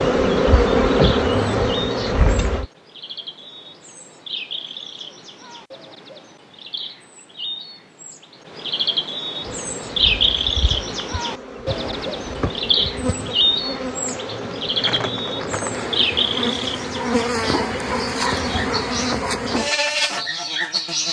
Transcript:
(no speech)